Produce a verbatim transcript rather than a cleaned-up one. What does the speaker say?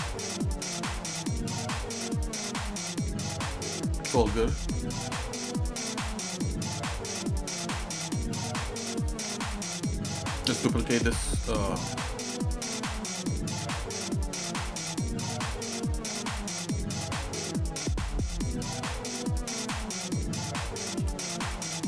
It's all good. Just duplicate this uh,